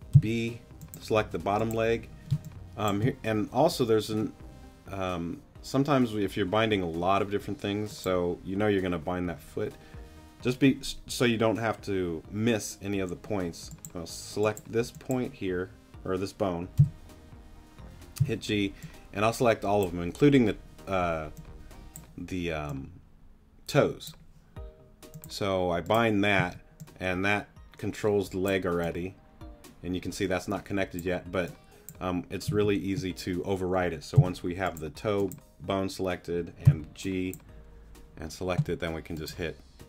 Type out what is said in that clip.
B, select the bottom leg. And also there's an sometimes if you're binding a lot of different things, so you know you're going to bind that foot, so you don't have to miss any of the points. I'll select this point here, or this bone, hit G, and I'll select all of them, including the toes. So I bind that, and that controls the leg already, and you can see that's not connected yet, but it's really easy to override it. So once we have the toe bone selected and G and selected, then we can just hit